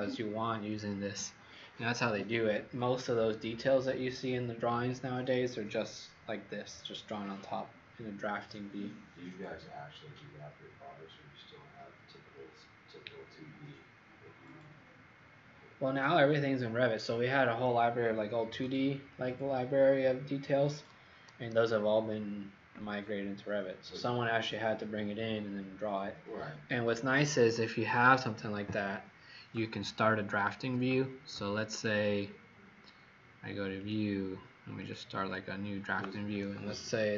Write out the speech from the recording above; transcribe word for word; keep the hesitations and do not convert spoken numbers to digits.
as you want using this. And that's how they do it. Most of those details that you see in the drawings nowadays are just like this, just drawn on top in a drafting view. Do you guys actually do that for your products, or you still have typical typical two D? Well, now everything's in Revit, so we had a whole library of like old two D like library of details, and those have all been migrated into Revit. So someone actually had to bring it in and then draw it. Right. And what's nice is if you have something like that, you can start a drafting view. So let's say I go to view and we just start like a new drafting view, and let's say